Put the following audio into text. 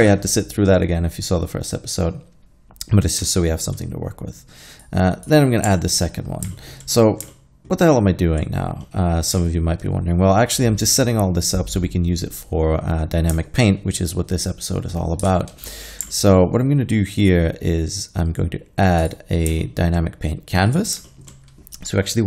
I had to sit through that again if you saw the first episode, but it's just so we have something to work with. Then I'm going to add the second one. So what the hell am I doing now? Some of you might be wondering. Well, actually, I'm just setting all this up so we can use it for dynamic paint, which is what this episode is all about. So what I'm going to do here is I'm going to add a dynamic paint canvas. So actually